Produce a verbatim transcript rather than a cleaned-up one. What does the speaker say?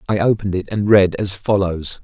I opened it and read as follows.